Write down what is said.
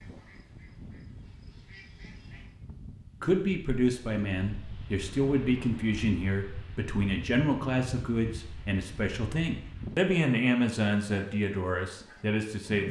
Could be produced by man, there still would be confusion here between a general class of goods and a special thing. Debian Amazons at Diodorus, that is to say